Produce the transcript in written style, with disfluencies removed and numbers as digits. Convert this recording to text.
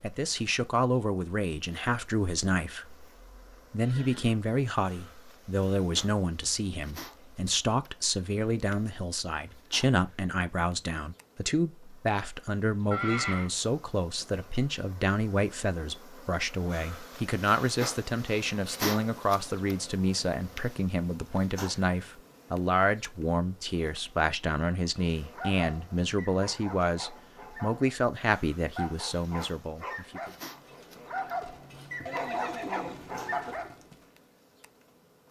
At this he shook all over with rage and half drew his knife. Then he became very haughty, though there was no one to see him, and stalked severely down the hillside, chin up and eyebrows down. The two baffed under Mowgli's nose so close that a pinch of downy white feathers brushed away. He could not resist the temptation of stealing across the reeds to Mysa and pricking him with the point of his knife. A large, warm tear splashed down on his knee, and, miserable as he was, Mowgli felt happy that he was so miserable.